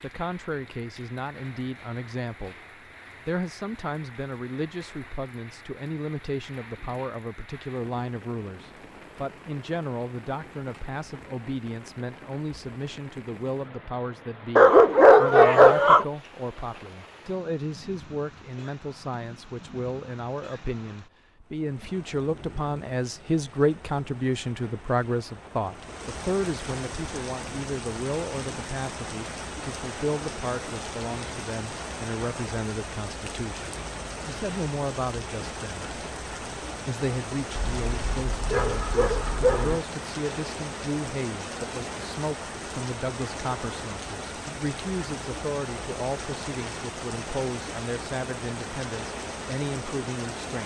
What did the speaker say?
The contrary case is not indeed unexampled. There has sometimes been a religious repugnance to any limitation of the power of a particular line of rulers, but in general the doctrine of passive obedience meant only submission to the will of the powers that be, whether monarchical or popular. Still, it is his work in mental science which will, in our opinion, be in future looked upon as his great contribution to the progress of thought. The third is when the people want either the will or the capacity to fulfill the part which belongs to them in a representative constitution. He said no more about it just then. As they had reached the old coast terraces, the girls could see a distant blue haze that was the smoke from the Douglas copper smelters. It refused its authority to all proceedings which would impose on their savage independence any improving restraint.